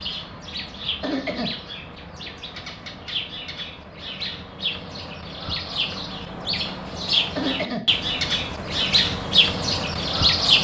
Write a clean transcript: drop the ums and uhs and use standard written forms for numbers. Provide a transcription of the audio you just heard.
(no speech)